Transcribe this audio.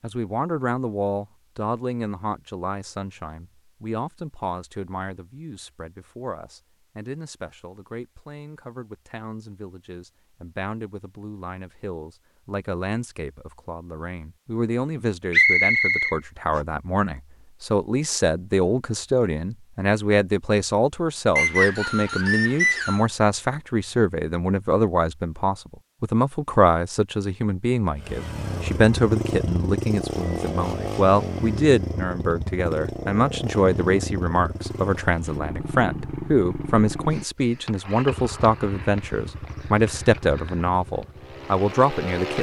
As we wandered round the wall, dawdling in the hot July sunshine, we often paused to admire the views spread before us, and in especial the great plain covered with towns and villages and bounded with a blue line of hills, like a landscape of Claude Lorraine. We were the only visitors who had entered the torture tower that morning, so at least said the old custodian, and as we had the place all to ourselves, we were able to make a minute and more satisfactory survey than would have otherwise been possible. With a muffled cry, such as a human being might give, she bent over the kitten, licking its wounds and moaning. Well, we did Nuremberg together. I much enjoyed the racy remarks of our transatlantic friend, who, from his quaint speech and his wonderful stock of adventures, might have stepped out of a novel. I will drop it near the kitten.